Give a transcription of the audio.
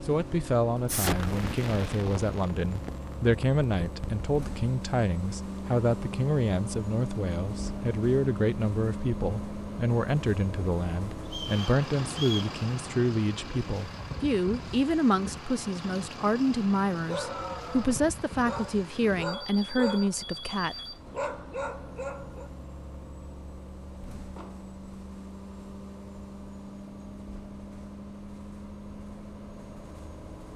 So it befell on a time when King Arthur was at London, there came a knight, and told the king tidings, how that the King Rience of North Wales had reared a great number of people, and were entered into the land, and burnt and slew the king's true liege people. Few, even amongst pussy's most ardent admirers, who possess the faculty of hearing and have heard the music of cat,